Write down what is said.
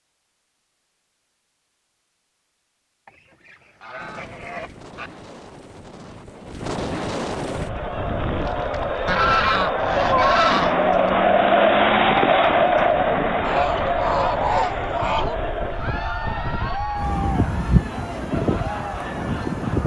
(no speech)